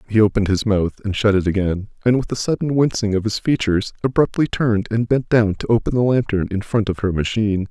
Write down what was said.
He opened his mouth and shut it again, and with a sudden wincing of his features, abruptly turned and bent down to open the lantern in front of her machine.